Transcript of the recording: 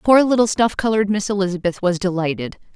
Poor little stuff-colored Miss Elizabeth was delighted.